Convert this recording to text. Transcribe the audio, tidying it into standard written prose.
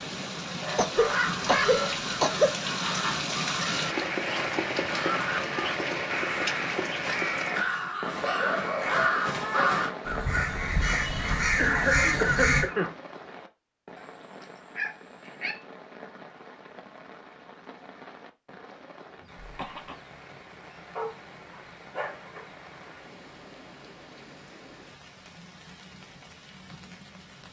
(no speech)